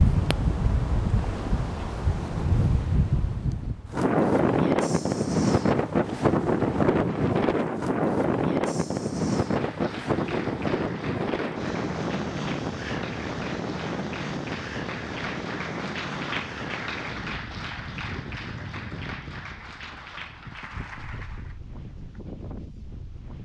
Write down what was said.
(no speech)